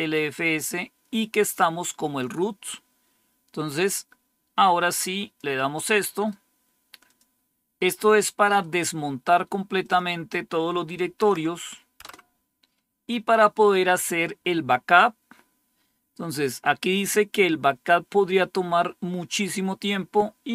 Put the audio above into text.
LFS y que estamos como el root. Entonces ahora sí le damos esto. Esto es para desmontar completamente todos los directorios y para poder hacer el backup. Entonces aquí dice que el backup podría tomar muchísimo tiempo y